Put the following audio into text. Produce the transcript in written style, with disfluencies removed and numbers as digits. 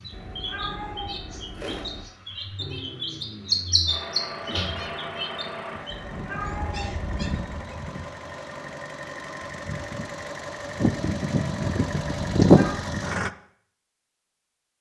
(no speech)